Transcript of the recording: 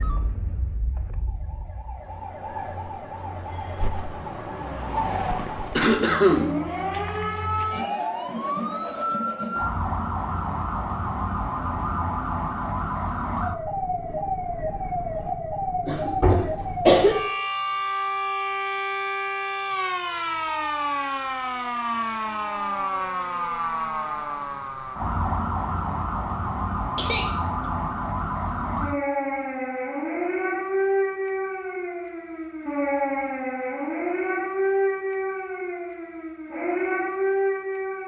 (no speech)